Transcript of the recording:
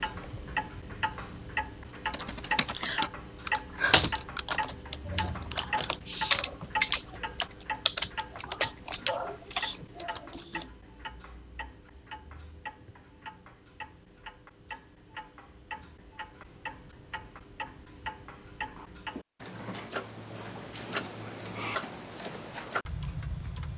(no speech)